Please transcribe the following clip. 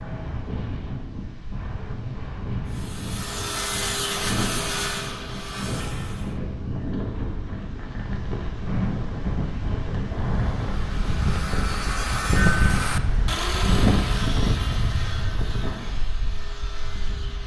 (no speech)